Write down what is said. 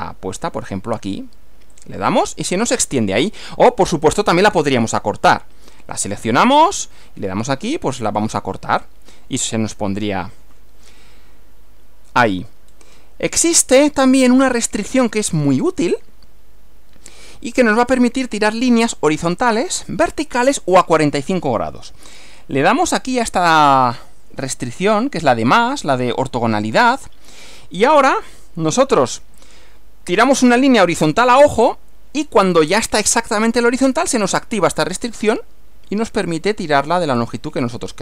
puesta, por ejemplo, aquí. Le damos y se nos extiende ahí. O, por supuesto, también la podríamos acortar. La seleccionamos y le damos aquí, pues la vamos a cortar. Y se nos pondría ahí. Existe también una restricción que es muy útil y que nos va a permitir tirar líneas horizontales, verticales o a 45 grados. Le damos aquí a esta restricción, que es la de más, la de ortogonalidad. Y ahora nosotros tiramos una línea horizontal a ojo y cuando ya está exactamente el horizontal se nos activa esta restricción y nos permite tirarla de la longitud que nosotros queramos.